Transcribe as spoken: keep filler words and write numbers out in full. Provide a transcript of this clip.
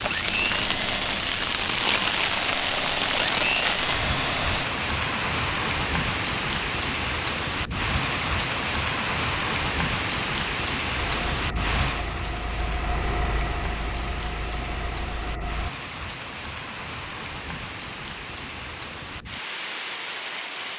(no speech)